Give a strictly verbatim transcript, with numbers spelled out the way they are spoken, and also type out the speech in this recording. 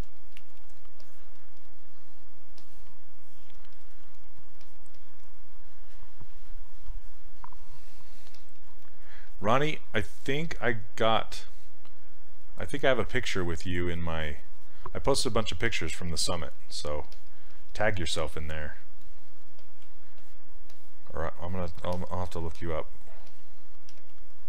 Ronnie, I think I got, I think I have a picture with you in my, I posted a bunch of pictures from the summit, so tag yourself in there. Or I'm gonna, I'll, I'll have to look you up.